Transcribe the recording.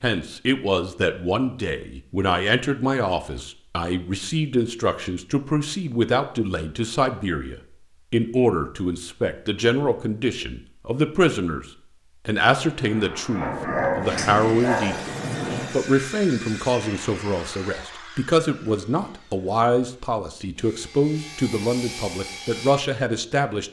Hence it was that one day, when I entered my office, I received instructions to proceed without delay to Siberia in order to inspect the general condition of the prisoners and ascertain the truth of the harrowing details, but refrain from causing Sovorov's arrest, because it was not a wise policy to expose to the London public that Russia had established